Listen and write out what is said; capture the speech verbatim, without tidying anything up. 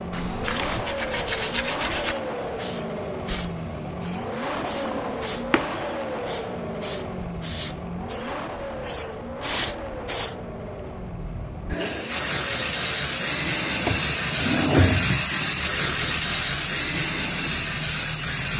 (no speech)